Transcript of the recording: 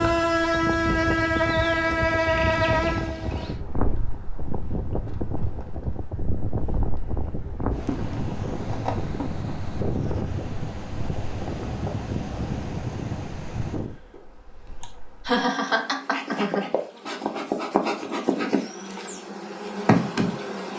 (no speech)